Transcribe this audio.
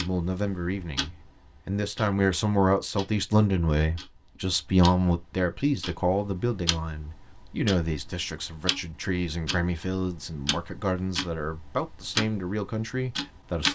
well, November evening. And this time we are somewhere out Southeast London way, just beyond what they are pleased to call the building line. You know these districts of wretched trees and grimy fields and market gardens that are about the same to real country, that